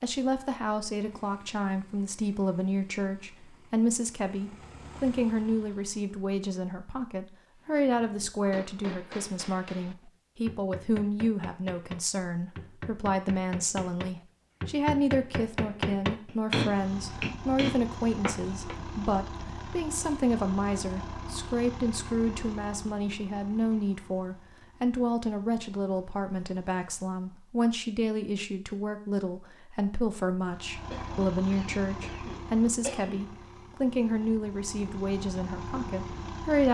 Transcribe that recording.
As she left the house, 8 o'clock chimed from the steeple of a near church, and Mrs. Kebby, clinking her newly received wages in her pocket, hurried out of the square to do her Christmas marketing. "People with whom you have no concern," replied the man sullenly. She had neither kith nor kin, nor friends, nor even acquaintances, but, being something of a miser, scraped and screwed to amass money she had no need for, and dwelt in a wretched little apartment in a back slum, whence she daily issued to work little and pilfer much, of a near church, and Mrs. Kebby, clinking her newly received wages in her pocket, hurried out